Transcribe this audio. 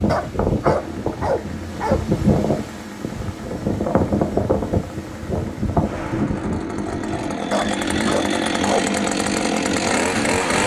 (no speech)